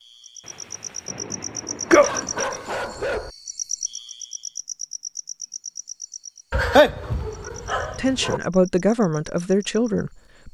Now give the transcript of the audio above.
Go! Hey! Tension about the government of their children.